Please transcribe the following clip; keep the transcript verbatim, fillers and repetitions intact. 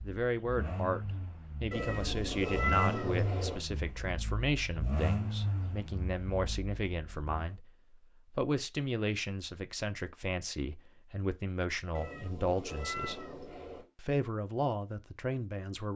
The very word art may become associated not with specific transformation of things, making them more significant for mind, but with stimulations of eccentric fancy and with emotional indulgences. In favor of law that the train bands were